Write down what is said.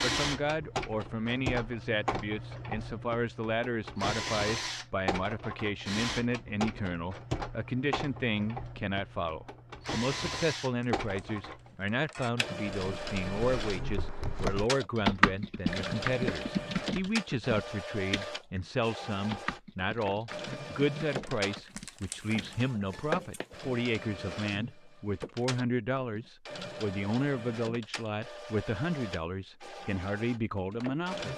from God or from any of his attributes, insofar as the latter is modified by a modification infinite and eternal, a conditioned thing cannot follow. The most successful enterprisers are not found to be those paying lower wages or lower ground rent than their competitors. He reaches out for trade and sells some, not all, goods at a price which leaves him no profit. 40 acres of land worth $400, or the owner of a village lot worth $100 can hardly be called a monopoly.